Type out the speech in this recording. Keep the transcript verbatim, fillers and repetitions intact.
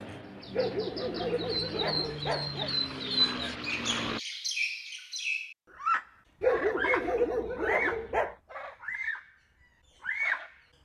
(no speech)